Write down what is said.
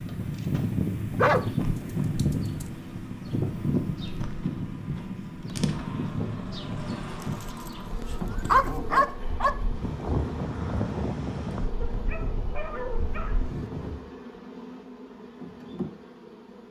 (no speech)